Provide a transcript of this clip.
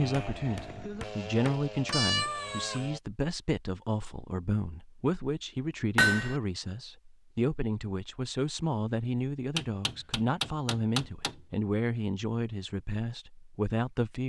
his opportunity, he generally contrived to seize the best bit of offal or bone, with which he retreated into a recess, the opening to which was so small that he knew the other dogs could not follow him into it, and where he enjoyed his repast without the fear